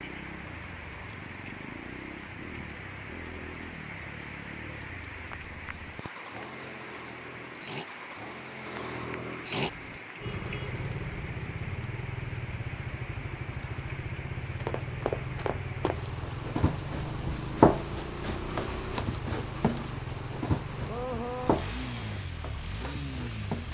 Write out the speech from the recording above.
(no speech)